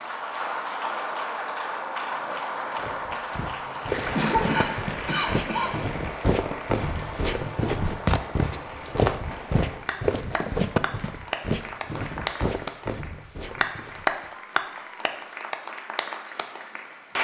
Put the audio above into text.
(no speech)